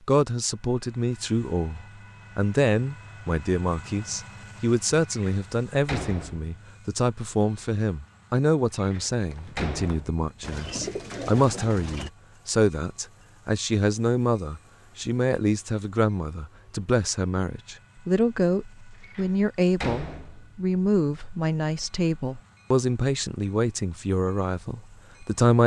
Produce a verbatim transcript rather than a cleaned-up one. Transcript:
God has supported me through all. And then, my dear Marquise, he would certainly have done everything for me that I performed for him. I know what I am saying, continued the Marchioness. I must hurry you, so that, as she has no mother, she may at least have a grandmother to bless her marriage. Little goat, when you're able, remove my nice table. I was impatiently waiting for your arrival, that I might